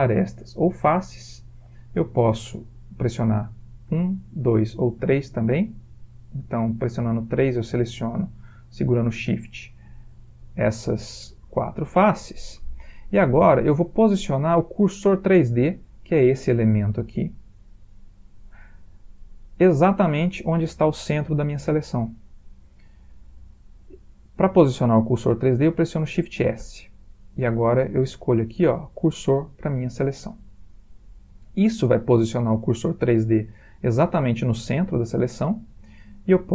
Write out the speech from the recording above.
arestas ou faces. Eu posso pressionar 1, 2 ou 3 também. Então, pressionando 3, eu seleciono, segurando Shift, essas 4 faces. E agora eu vou posicionar o cursor 3D, que é esse elemento aqui, exatamente onde está o centro da minha seleção. Para posicionar o cursor 3D, eu pressiono Shift S. E agora eu escolho aqui, ó, cursor para minha seleção. Isso vai posicionar o cursor 3D exatamente no centro da seleção. E eu